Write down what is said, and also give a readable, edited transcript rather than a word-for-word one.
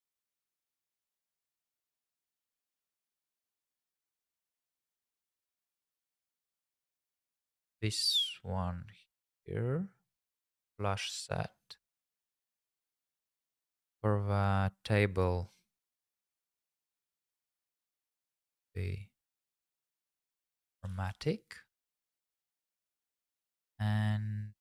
This one here, flush set for the table. The chromatic, and